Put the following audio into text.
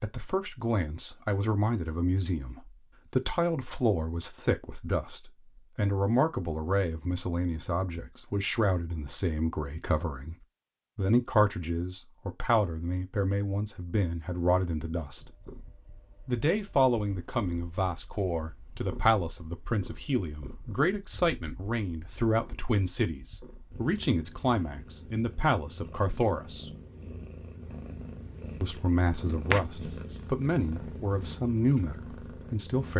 At the first glance I was reminded of a museum. The tiled floor was thick with dust, and a remarkable array of miscellaneous objects was shrouded in the same gray covering. Any cartridges or powder there may once have been had rotted into dust. The day following the coming of Vascour to the palace of the Prince of Helium, great excitement reigned throughout the Twin Cities, reaching its climax in the palace of Carthoris. Most were masses of rust, but many were of some new metal and still fairly